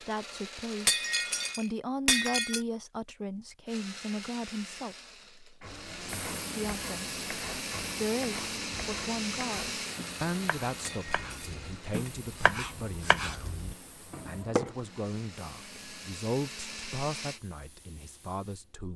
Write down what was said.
that took place when the ungodliest utterance came from a god himself. The utterance, "There is but one God." And without stopping, he came to the public burying ground, and as it was growing dark, resolved to pass that night in his father's tomb.